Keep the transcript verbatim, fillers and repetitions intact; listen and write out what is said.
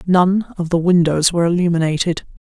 None of the windows were illuminated.